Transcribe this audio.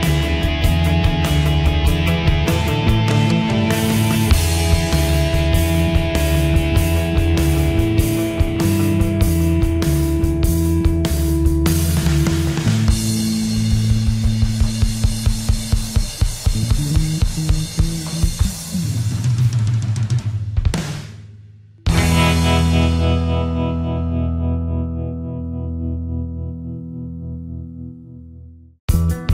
(no speech)